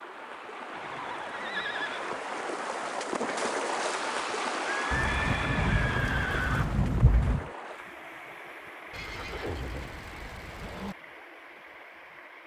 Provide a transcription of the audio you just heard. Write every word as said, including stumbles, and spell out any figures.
(no speech)